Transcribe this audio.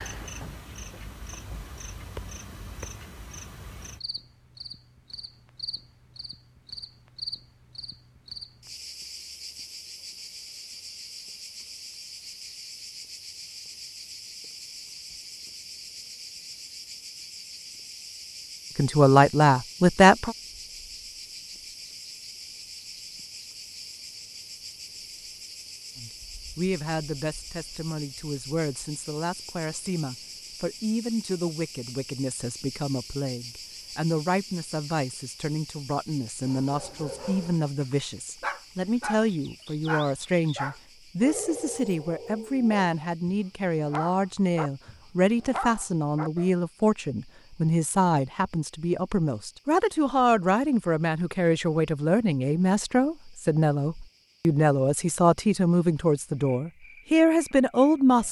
Into a light laugh. With that we have had the best testimony to his words since the last Quaresima, for even to the wicked, wickedness has become a plague, and the ripeness of vice is turning to rottenness in the nostrils even of the vicious. Let me tell you, for you are a stranger, this is the city where every man had need carry a large nail, ready to fasten on the wheel of fortune, when his side happens to be uppermost. Rather too hard riding for a man who carries your weight of learning, eh, Mastro? Said Nello. Nello, as he saw Tito moving towards the door. Here has been old Mas